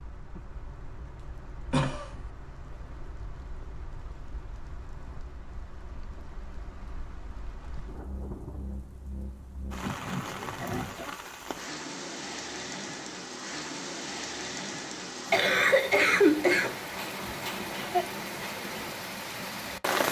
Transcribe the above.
(no speech)